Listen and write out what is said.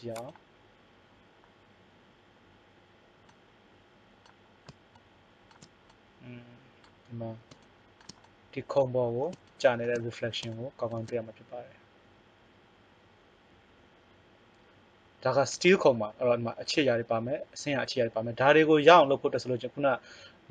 Ja. Die combo channel reflection को Kagan पे आमत पारे दागा steel combo और अच्छे यारी पामे सें अच्छे यारी पामे धारे को यां लोग को तसलो जब कुना